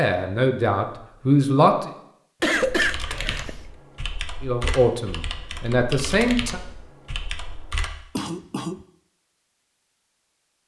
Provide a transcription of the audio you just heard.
no doubt, whose lot of autumn, and at the same time